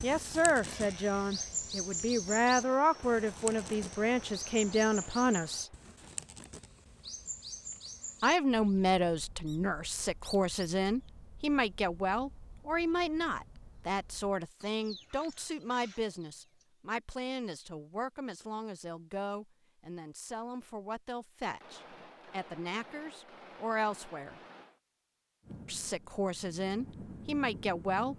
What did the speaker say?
Yes, sir, said John. It would be rather awkward if one of these branches came down upon us. I have no meadows to nurse sick horses in. He might get well, or he might not. That sort of thing don't suit my business. My plan is to work 'em as long as they'll go, and then sell 'em for what they'll fetch, at the knackers or elsewhere. Sick horses in. He might get well,